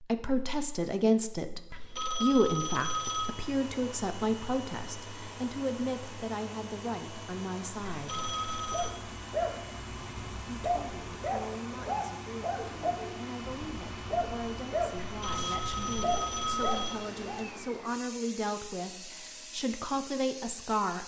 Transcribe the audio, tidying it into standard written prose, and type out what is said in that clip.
I protested against it. You, in fact, appeared to accept my protest and to admit that I had the right on my side. You told me you will not disagree with me, and I believe it, for I don't see why that should be so intelligent and so honorably dealt with should cultivate a scar